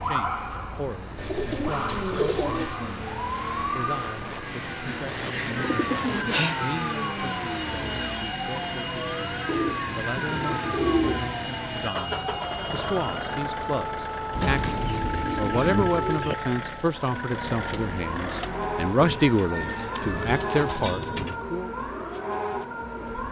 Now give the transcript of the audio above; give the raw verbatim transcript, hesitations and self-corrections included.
shame, horror, and pride so all its members. Desire, which is contracted to medium the latter emotion, gone. The squaw seized clubs, axes, or whatever weapon of offense first offered itself to their hands, and rushed eagerly to act their part